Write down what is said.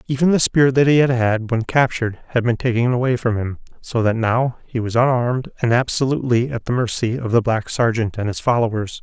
Even the spear that he had had when captured had been taken away from him, so that now he was unarmed and absolutely at the mercy of the Black Sergeant and his followers.